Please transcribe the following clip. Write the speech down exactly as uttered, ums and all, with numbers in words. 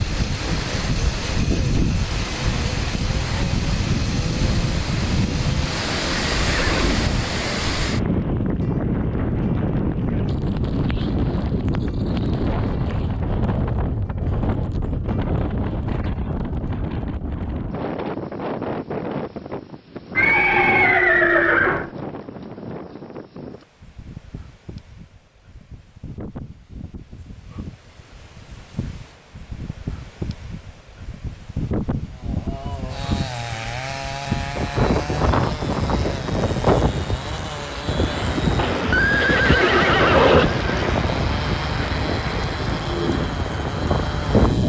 (no speech)